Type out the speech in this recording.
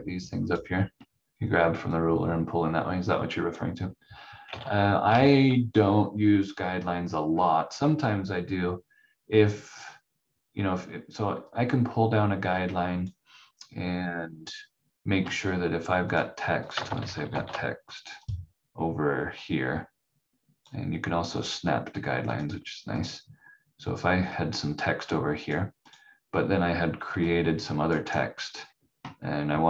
these things up here. You grab from the ruler and pull in that way. Is that what you're referring to? I don't use guidelines a lot. Sometimes I do. So I can pull down a guideline and make sure that if I've got text, let's say I've got text over here, and you can also snap to guidelines, which is nice. So if I had some text over here, but then I had created some other text and I want